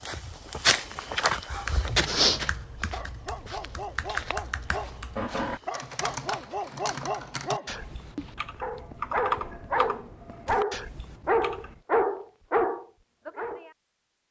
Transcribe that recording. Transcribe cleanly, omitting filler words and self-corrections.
(no speech)